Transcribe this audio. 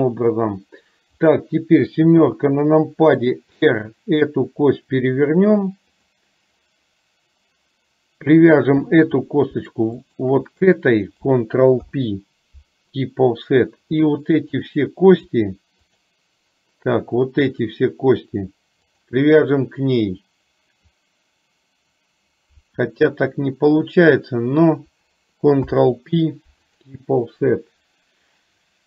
образом. Так, теперь семерка на нампаде R, эту кость перевернем. Привяжем эту косточку вот к этой, Ctrl-P, типа offset. И вот эти все кости, так, вот эти все кости привяжем к ней. Хотя так не получается, но Ctrl-P, типа offset.